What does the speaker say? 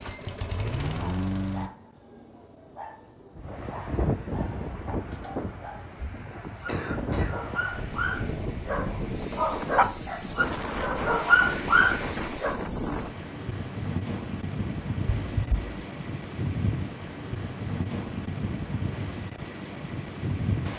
(no speech)